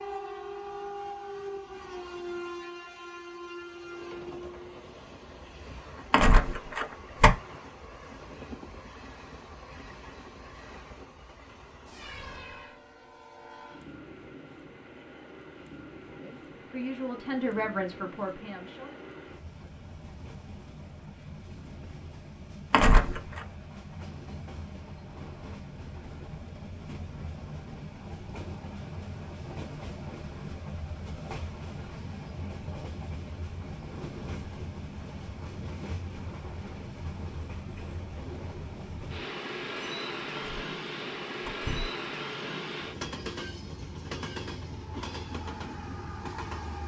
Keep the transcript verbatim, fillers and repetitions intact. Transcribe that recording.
Her usual tender reverence for poor Pam shone.